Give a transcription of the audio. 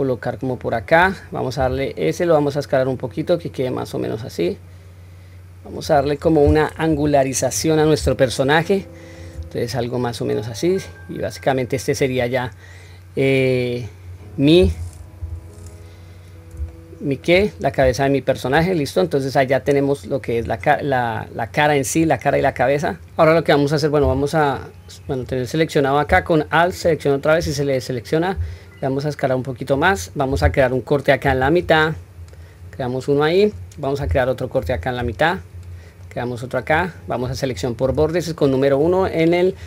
colocar como por acá. Vamos a darle ese, lo vamos a escalar un poquito, que quede más o menos así. Vamos a darle como una angularización a nuestro personaje. Entonces algo más o menos así. Y básicamente este sería ya la cabeza de mi personaje. Listo, entonces allá tenemos lo que es la cara en sí, la cara y la cabeza. Ahora lo que vamos a hacer, bueno, vamos a tener seleccionado acá con Alt, selecciona otra vez y se le selecciona. Vamos a escalar un poquito más. Vamos a crear un corte acá en la mitad. Creamos uno ahí. Vamos a crear otro corte acá en la mitad. Creamos otro acá. Vamos a selección por bordes con número 1 en el